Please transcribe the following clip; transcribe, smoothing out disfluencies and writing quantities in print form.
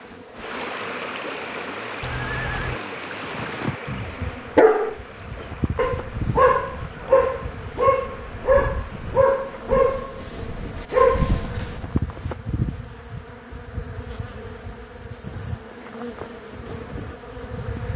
(no speech)